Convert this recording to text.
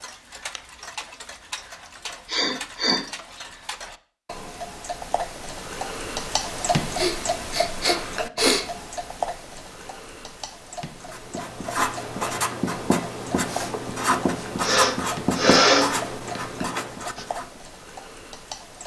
(no speech)